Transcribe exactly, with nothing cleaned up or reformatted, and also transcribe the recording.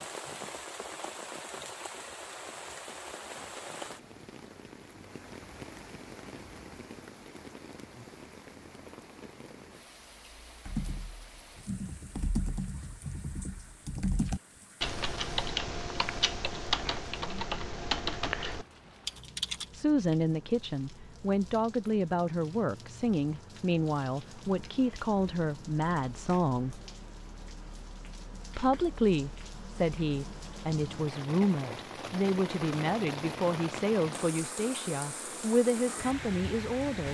Susan, in the kitchen, went doggedly about her work, singing, meanwhile, what Keith called her mad song. "Publicly," said he, and it was rumored they were to be married before he sailed for Eustatia, whither his company is ordered.